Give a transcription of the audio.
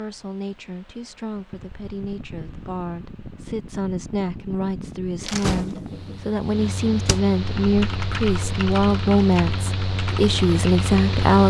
universal nature, too strong for the petty nature of the bard, sits on his neck and writes through his hand, so that when he seems to vent a mere caprice and wild romance, the issue is an exact allegory